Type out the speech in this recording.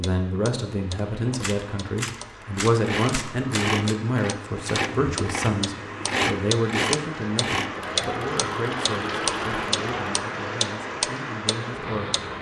than the rest of the inhabitants of that country, and was at once envied and admired for such virtuous sons, for they were deficient in nothing, but were of great service, both in labor and in hands, and in work of art.